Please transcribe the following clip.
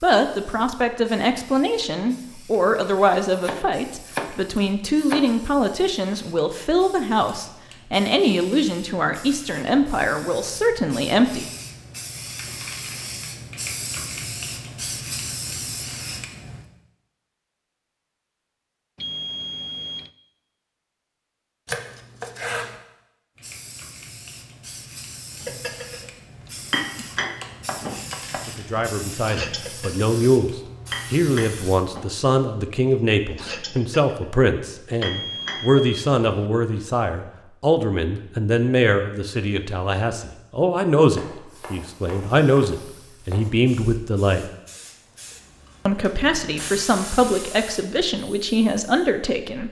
but the prospect of an explanation, or otherwise of a fight, between two leading politicians will fill the House, and any allusion to our Eastern Empire will certainly empty. The driver beside him, but no mules. Here lived once the son of the King of Naples, himself a prince, and, worthy son of a worthy sire, alderman and then mayor of the city of Tallahassee. "Oh, I knows it," he exclaimed, "I knows it," and he beamed with delight. On capacity for some public exhibition which he has undertaken,